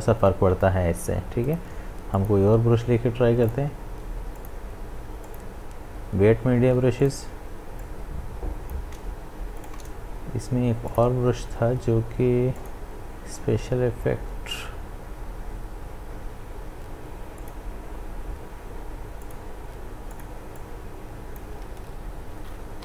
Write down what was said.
सा फ़र्क पड़ता है इससे। ठीक है, हम कोई और ब्रश लेके ट्राई करते हैं। वेट मीडिया ब्रशेस, इसमें एक और ब्रश था जो कि स्पेशल इफेक्ट,